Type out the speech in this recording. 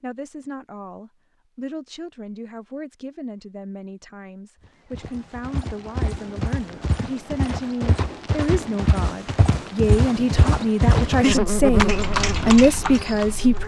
Now this is not all. Little children do have words given unto them many times, which confound the wise and the learned. But he said unto me, There is no God. Yea, and he taught me that which I should say, and this because he